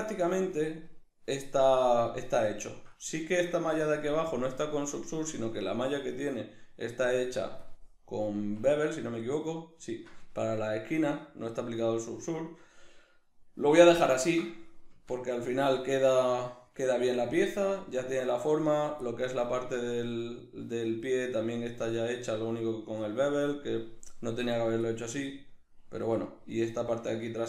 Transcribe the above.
Prácticamente está hecho. Sí que esta malla de aquí abajo no está con Subsur, sino que la malla que tiene está hecha con bevel, si no me equivoco. Sí, para la esquina no está aplicado el Subsur. Lo voy a dejar así, porque al final queda bien la pieza, ya tiene la forma. Lo que es la parte del pie también está ya hecha, lo único que con el bevel, que no tenía que haberlo hecho así. Pero bueno, y esta parte de aquí trasera